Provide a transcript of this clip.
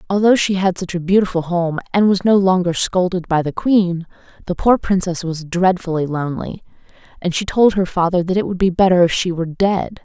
Although she had such a beautiful home and was no longer scolded by the queen, the poor princess was dreadfully lonely, and she told her father that it would be better if she were dead.